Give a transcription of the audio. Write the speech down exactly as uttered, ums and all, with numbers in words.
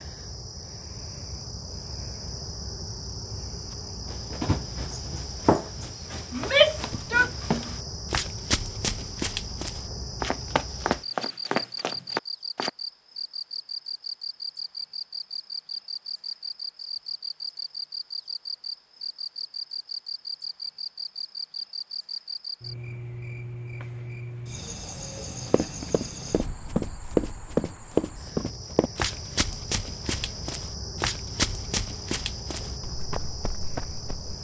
(no speech)